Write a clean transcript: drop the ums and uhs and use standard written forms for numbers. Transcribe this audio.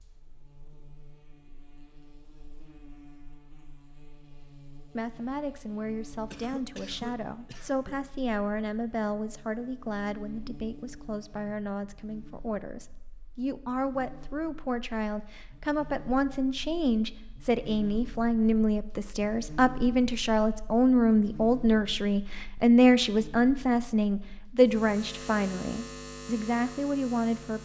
mathematics and wear yourself down to a shadow." So passed the hour, and Emma Bell was heartily glad when the debate was closed by Arnaud's coming for orders. "You are wet through, poor child. Come up at once and change," said Amy, flying nimbly up the stairs, up even to Charlotte's own room, the old nursery, and there she was unfastening the drenched finery. It was exactly what he wanted for a